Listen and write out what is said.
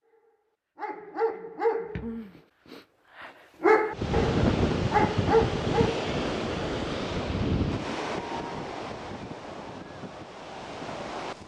(no speech)